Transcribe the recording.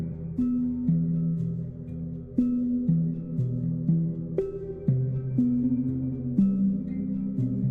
(no speech)